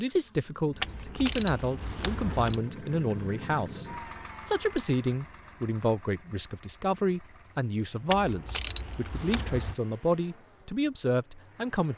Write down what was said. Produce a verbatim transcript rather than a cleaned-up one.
it is difficult to keep an adult in confinement in an ordinary house. Such a proceeding would involve great risk of discovery and use of violence, which would leave traces on the body to be observed and commented